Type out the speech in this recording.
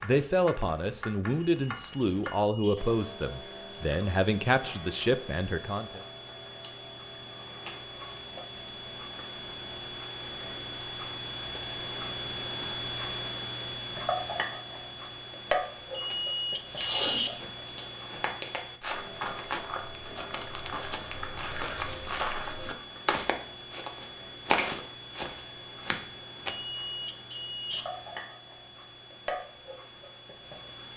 They fell upon us and wounded and slew all who opposed them. Then, having captured the ship and her contents,